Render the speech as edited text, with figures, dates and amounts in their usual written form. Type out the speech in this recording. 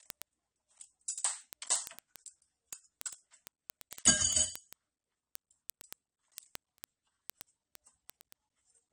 (no speech)